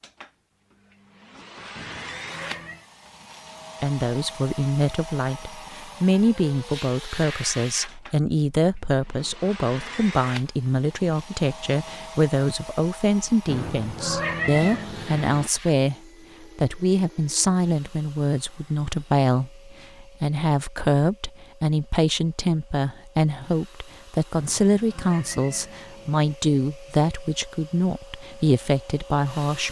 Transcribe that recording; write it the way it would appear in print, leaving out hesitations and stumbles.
and those for the net of light, many being for both purposes, and either purpose or both combined in military architecture were those of offense and defense. Here and elsewhere, that we have been silent when words would not avail, and have curbed an impatient temper, and hoped that conciliatory counsels might do that which could not be effected by harsh